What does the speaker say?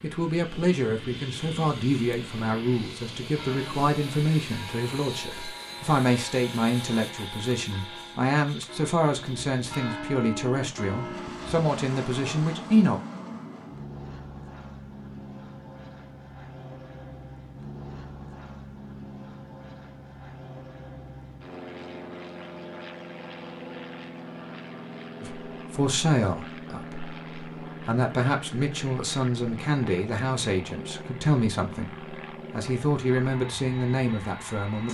It will be a pleasure if we can so far deviate from our rules as to give the required information to His Lordship. If I may state my intellectual position, I am, so far as concerns things purely terrestrial, somewhat in the position which Enoch. For sale, and that perhaps Mitchell, Sons and Candy, the house agents, could tell me something, as he thought he remembered seeing the name of that firm on the